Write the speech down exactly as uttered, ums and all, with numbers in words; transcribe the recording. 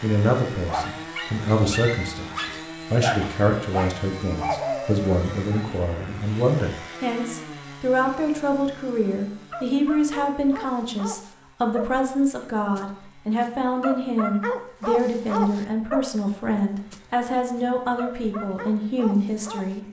in another person, in other circumstances, I should have characterized her glance as one of inquiry and wonder. Hence, throughout their troubled career, the Hebrews have been conscious of the presence of God and have found in Him their defender and personal friend, as has no other people in human history.